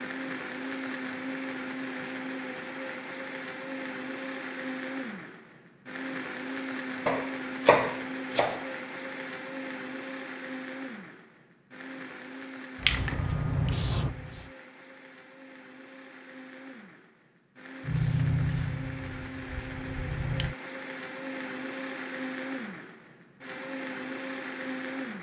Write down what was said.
(no speech)